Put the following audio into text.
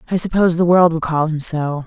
I suppose the world would call him so.